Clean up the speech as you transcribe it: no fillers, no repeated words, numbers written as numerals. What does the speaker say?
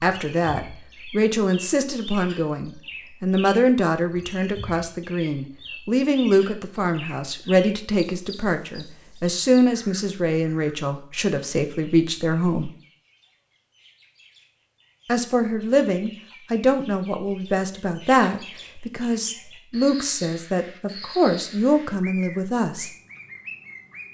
After that, Rachel insisted upon going, and the mother and daughter returned across the green, leaving Luke at the farmhouse, ready to take his departure as soon as Mrs. Ray and Rachel should have safely reached their home. As for her living, I don't know what will be best about that, because Luke says that of course you'll come and live with us.